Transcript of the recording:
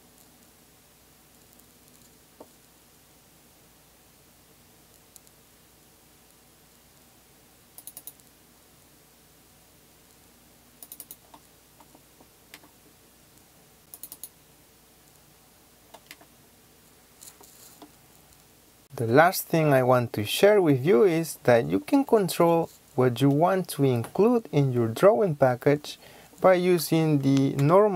The last thing I want to share with you is that you can control what you want to include in your drawing package by using the normal